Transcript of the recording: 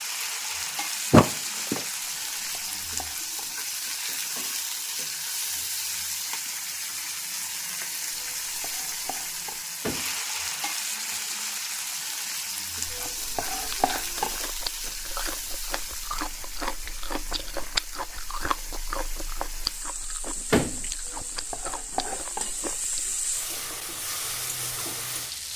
(no speech)